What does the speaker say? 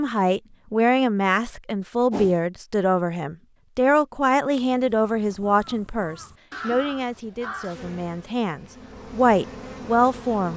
height, wearing a mask and full beard, stood over him. Darrell quietly handed over his watch and purse, noting as he did so the man's hands, white, well formed,